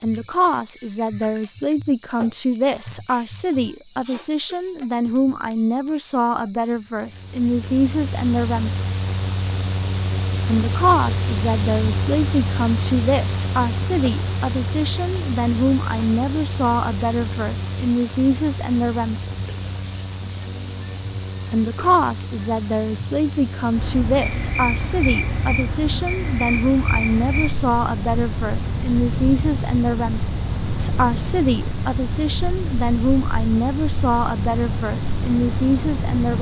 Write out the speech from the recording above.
And the cause is that there has lately come to this, our city, a physician than whom I never saw a better versed in diseases and their remedy. And the cause is that there has lately come to this, our city, a physician than whom I never saw a better versed in diseases and their remedy. And the cause is that there has lately come to this, our city, a physician than whom I never saw a better versed in diseases and their remedy. Our city, a physician than whom I never saw a better versed in diseases and their remedy.